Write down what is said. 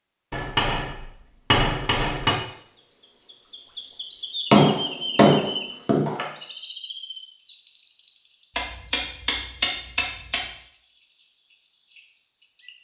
(no speech)